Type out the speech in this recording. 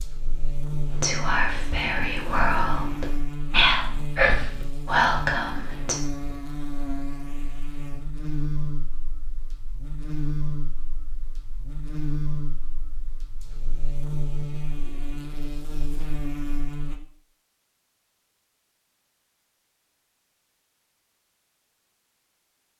to our fairy world. Welcomed.